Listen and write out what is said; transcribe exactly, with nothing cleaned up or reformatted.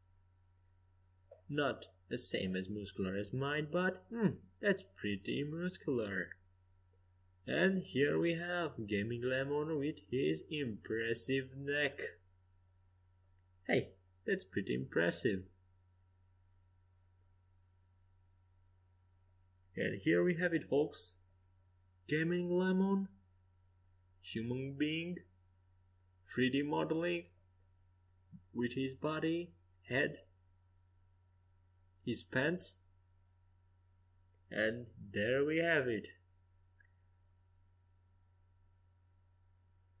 Not the same as muscular as mine, but mm, that's pretty muscular. And here we have Gaming Lemon with his impressive neck. Hey, that's pretty impressive. And here we have it, folks. Gaming Lemon, human being, three D modeling, with his body, head, his pants, and there we have it.